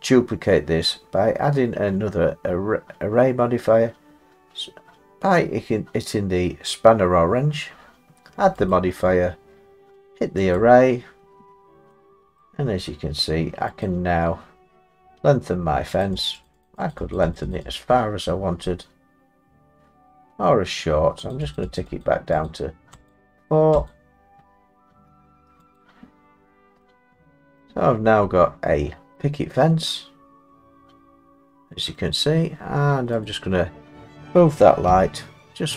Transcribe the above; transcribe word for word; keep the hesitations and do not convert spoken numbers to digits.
duplicate this by adding another array, array modifier by hitting the spanner or wrench, add the modifier, hit the array, and as you can see I can now lengthen my fence. I could lengthen it as far as I wanted or as short, so I'm just going to take it back down to four. So I've now got a picket fence, as you can see, and I'm just going to move that light